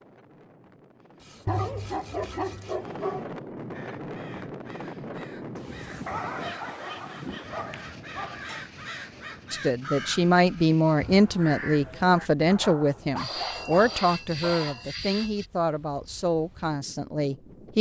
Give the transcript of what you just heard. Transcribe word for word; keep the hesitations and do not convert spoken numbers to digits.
That she might be more intimately confidential with him, or talk to her of the thing he thought about so constantly.